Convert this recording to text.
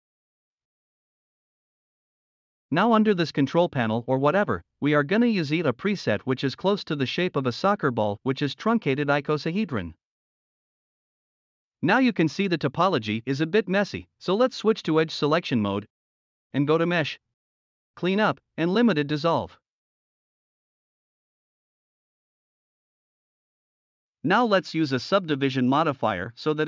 Now under this control panel or whatever, we are gonna use a preset which is close to the shape of a soccer ball, which is truncated icosahedron. Now you can see the topology is a bit messy, so let's switch to edge selection mode and go to mesh, clean up, and limited dissolve. Now let's use a subdivision modifier so that